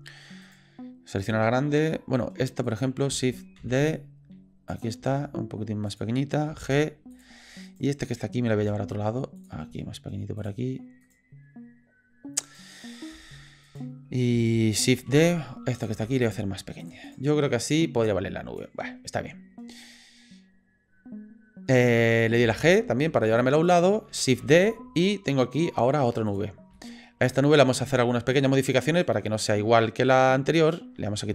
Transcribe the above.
Seleccionar grande. Bueno, esta por ejemplo, Shift D. Aquí está, un poquitín más pequeñita. G. Y este que está aquí me la voy a llevar a otro lado. Aquí, más pequeñito por aquí. Y Shift D. Esta que está aquí le voy a hacer más pequeña. Yo creo que así podría valer la nube. Bueno, está bien. Le di la G también para llevármela a un lado. Shift D. Y tengo aquí ahora otra nube. A esta nube le vamos a hacer algunas pequeñas modificaciones para que no sea igual que la anterior. Le vamos a quitar